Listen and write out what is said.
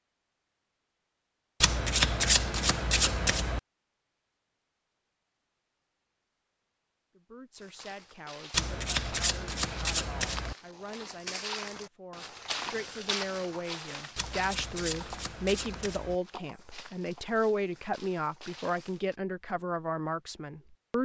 The brutes are sad cowards, but not at all. I run as I never ran before, straight for the narrow way here, dash through, making for the old camp, and they tear away to cut me off before I can get under cover of our marksmen.